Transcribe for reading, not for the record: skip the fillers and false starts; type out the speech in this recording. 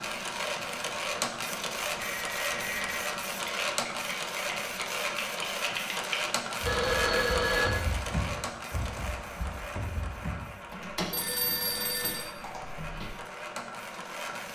(no speech)